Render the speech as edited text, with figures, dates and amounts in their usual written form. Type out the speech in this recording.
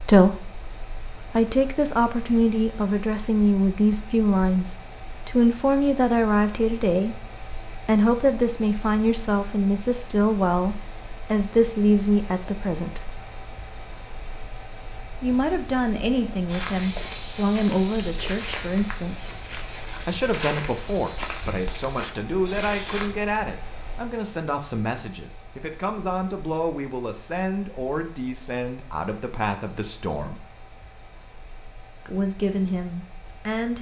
Still, I take this opportunity of addressing you with these few lines to inform you that I arrived here today, and hope that this may find yourself and Mrs. Still well, as this leaves me at the present. You might have done anything with him, flung him over the church, for instance. I should have done it before, but I had so much to do that I couldn't get at it. I'm gonna send off some messages. If it comes on to blow, we will ascend or descend out of the path of the storm. Was given him, and